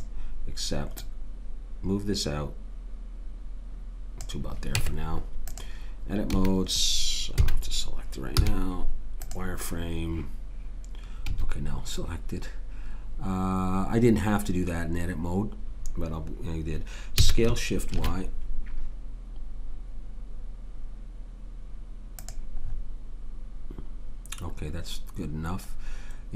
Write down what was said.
accept, move this out to about there for now. Edit modes, I don't have to select it right now. Wireframe, okay, now selected. I didn't have to do that in edit mode, but I did. Scale Shift Y. Okay, that's good enough.